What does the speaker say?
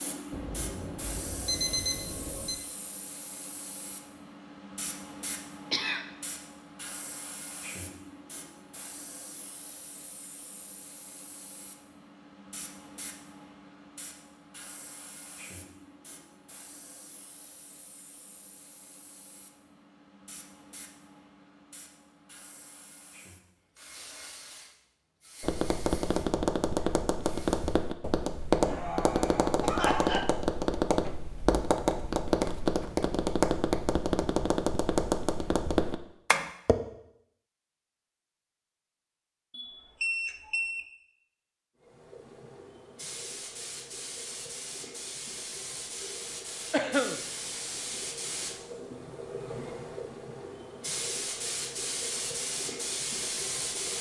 (no speech)